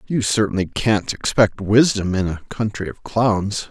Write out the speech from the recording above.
You certainly can't expect wisdom in a country of clowns.